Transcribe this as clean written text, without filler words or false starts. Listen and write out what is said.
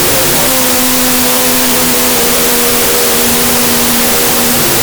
(no speech)